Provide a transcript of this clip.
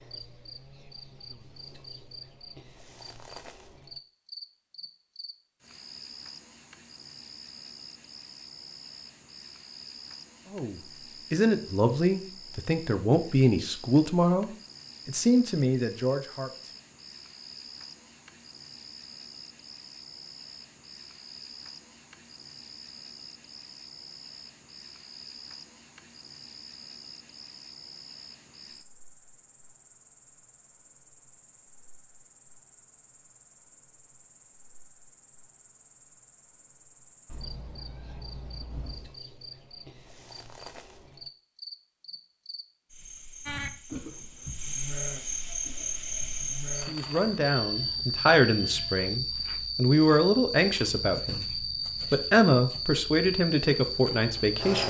Oh, isn't it lovely to think there won't be any school tomorrow? It seemed to me that George harped. He was run down and tired in the spring, and we were a little anxious about him. But Emma persuaded him to take a fortnight's vacation.